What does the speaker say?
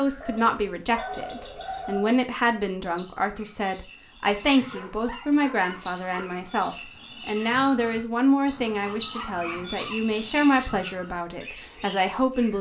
toast could not be rejected, and when it had been drunk, Arthur said, "I thank you, both for my grandfather and myself. And now there is one more thing I wish to tell you, that you may share my pleasure about it, as I hope and